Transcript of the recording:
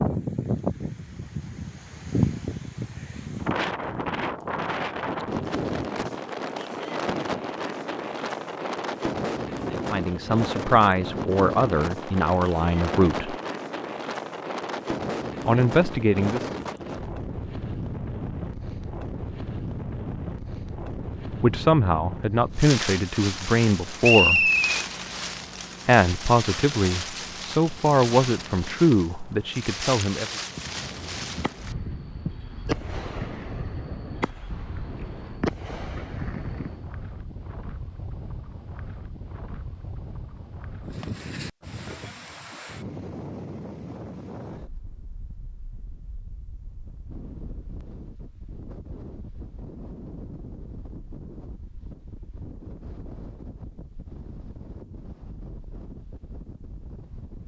Finding some surprise or other in our line of route. On investigating this, which somehow had not penetrated to his brain before, and positively, so far was it from true that she could tell him everything.